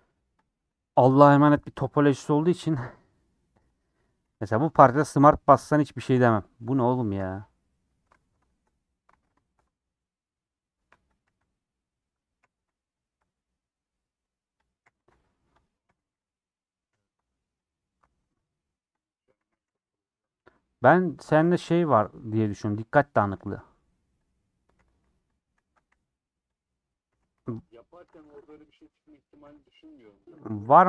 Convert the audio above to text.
Allah'a emanet bir topolojisi olduğu için mesela bu partide smart bassan hiçbir şey demem. Bu ne oğlum ya? Ben sende şey var diye düşünüyorum. Dikkat dağınıklığı. Yaparken orada öyle bir şey çıkma ihtimali düşünmüyorum. Var